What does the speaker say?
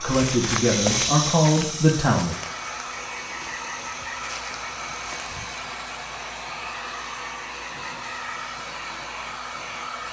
collected together are called the Talmud.